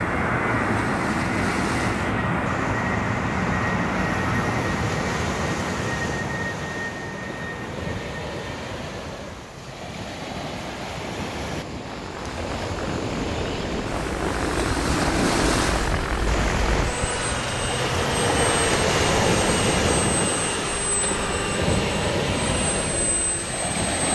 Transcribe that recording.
(no speech)